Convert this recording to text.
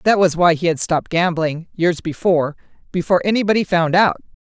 That was why he had stopped gambling years before anybody found out.